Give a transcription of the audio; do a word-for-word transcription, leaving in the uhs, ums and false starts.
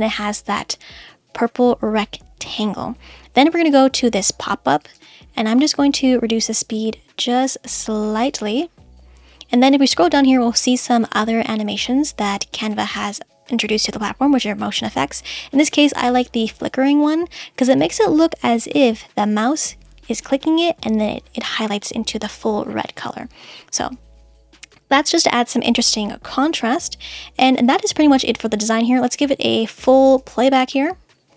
It has that purple rectangle. Then we're going to go to this pop-up, and I'm just going to reduce the speed just slightly. And then if we scroll down here, we'll see some other animations that Canva has introduced to the platform, which are motion effects. In this case, I like the flickering one because it makes it look as if the mouse is clicking it and then it, it highlights into the full red color. So that's just to add some interesting contrast. And, and that is pretty much it for the design here. Let's give it a full playback here.